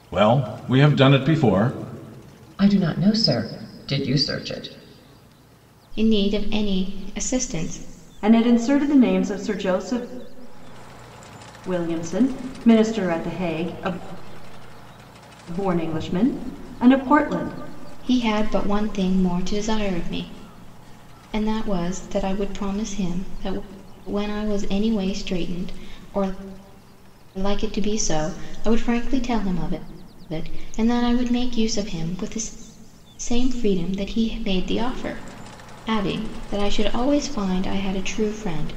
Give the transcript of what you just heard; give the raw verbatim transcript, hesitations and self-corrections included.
Well, we have done it before. I do not know, sir. Did you search it? In need of any assistance. And it inserted the names of Sir Joseph Williamson, Minister at The Hague, a born Englishman, and of Portland. He had but one thing more to desire of me, and that was that I would promise him that when I was any way straitened, or like it to be so, I would frankly tell him of it, and that I would make use of him with the same freedom that he made the offer, adding that I should always find I had a true friend,